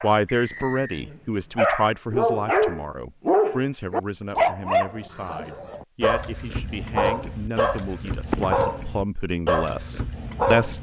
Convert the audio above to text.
Why, there's Baretti, who is to be tried for his life tomorrow. Friends have risen up for him on every side. Yet, if he should be hanged, none of them will eat a slice of plum pudding the less.